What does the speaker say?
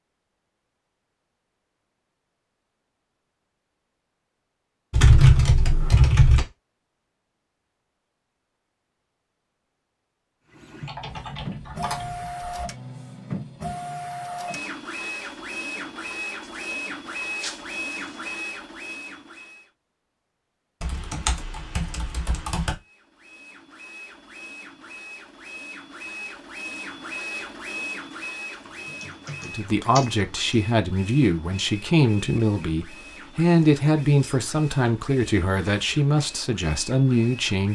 The object she had in view when she came to Milby, and it had been for some time clear to her that she must suggest a new change